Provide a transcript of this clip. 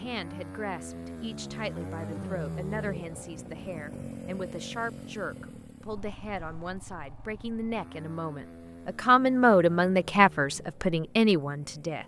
hand had grasped each tightly by the throat. Another hand seized the hair, and with a sharp jerk, pulled the head on one side, breaking the neck in a moment. A common mode among the Kaffirs of putting anyone to death.